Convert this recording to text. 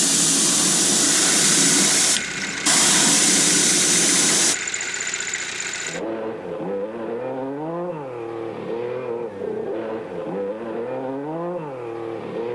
(no speech)